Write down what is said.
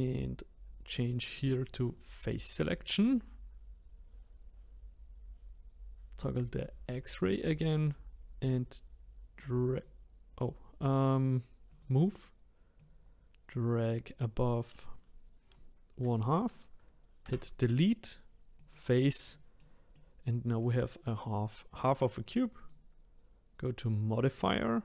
and change here to face selection. Toggle the X-ray again and move, drag above 1/2, hit delete, face, and now we have a half of a cube. Go to modifier,